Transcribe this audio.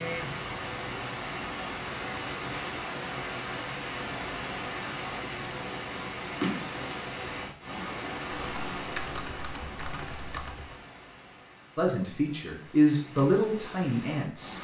Pleasant feature is the little tiny ants